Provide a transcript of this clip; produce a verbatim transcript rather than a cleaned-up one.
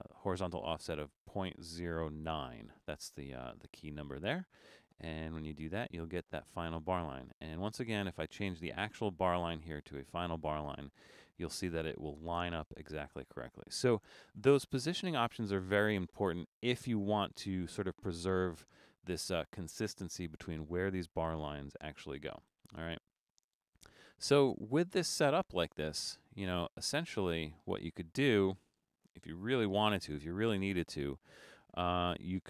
horizontal offset of zero point zero nine. That's the, uh, the key number there. And when you do that, you'll get that final bar line. And once again, if I change the actual bar line here to a final bar line, you'll see that it will line up exactly correctly. So those positioning options are very important if you want to sort of preserve this uh, consistency between where these bar lines actually go. All right. So with this setup like this, you know, essentially what you could do, if you really wanted to, if you really needed to, uh, you